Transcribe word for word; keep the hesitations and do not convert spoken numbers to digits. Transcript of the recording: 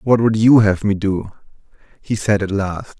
"What would you have me do?" he said at last.